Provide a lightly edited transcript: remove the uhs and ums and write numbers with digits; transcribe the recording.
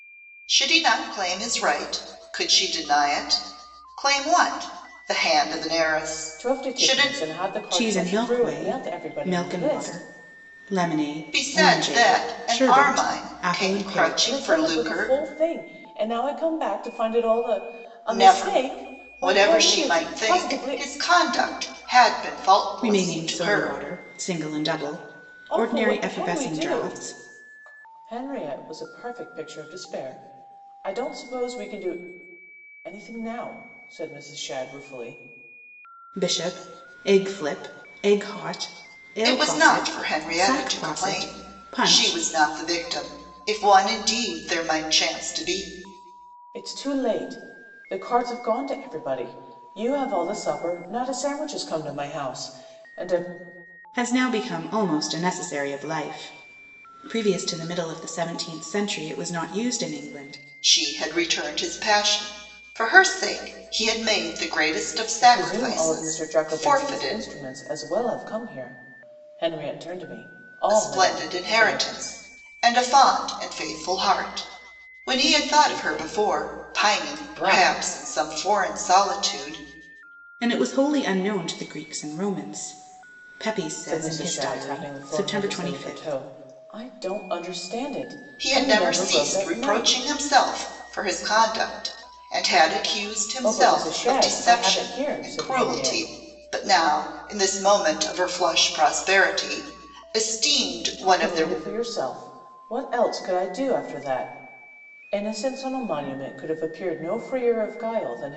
Should he not claim his right? Could she deny it? Claim what? The hand of an heiress. Cheese and milk whey, milk and water, lemonade, besides that, an Armine came crouching for lucre. And now I come back to find it all a mistake. Whatever she might think, his conduct had been faultless. We may name soda water, single and double, ordinary effervescing draughts. Henriette was a perfect picture of despair. I don't suppose we can do anything now, said Mrs. Shadd ruefully. Bishop, egg flip, egg hot, ale. It was not for Henrietta to complain. She was not the victim, if one indeed there might chance to be. It's too late. The cards have gone to everybody. You have all the supper, not a sandwich has come to my house, and has now become almost a necessary of life. Previous to the middle of the 17th century it was not used in England. She had returned his passion. For her sake he had made the greatest of sacrifices, all of Mr. Jacobin's instruments as well have come here. Henriette turned to me. A splendid inheritance, and a fond and faithful heart. When he had thought of her before, pining perhaps in some foreign solitude. And it was wholly unknown to the Greeks and Romans. Pepys says in his diary, September 25th. I don't understand it. He had never ceased reproaching himself for his conduct, and had accused himself of deception and cruelty, but now, in this moment of her flush prosperity, esteemed one of the... For yourself. What else could I do after that? Innocence on a monument could have appeared no freer of guile than